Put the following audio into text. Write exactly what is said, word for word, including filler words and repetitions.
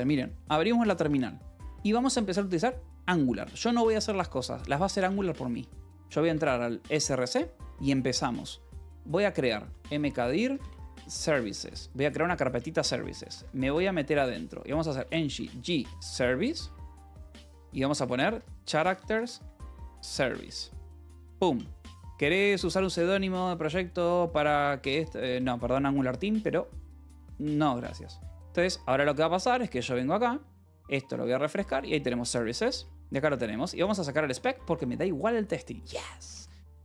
Miren, abrimos la terminal y vamos a empezar a utilizar Angular. Yo no voy a hacer las cosas, las va a hacer Angular por mí. Yo voy a entrar al S R C y empezamos. Voy a crear mkdir services. Voy a crear una carpetita services. Me voy a meter adentro y vamos a hacer ng service y vamos a poner characters service. ¡Pum! ¿Querés usar un seudónimo de proyecto para que este... Eh, no, perdón, Angular Team, pero no, gracias. Entonces, ahora lo que va a pasar es que yo vengo acá, esto lo voy a refrescar y ahí tenemos services. De acá lo tenemos. Y vamos a sacar el spec porque me da igual el testing. ¡Yes!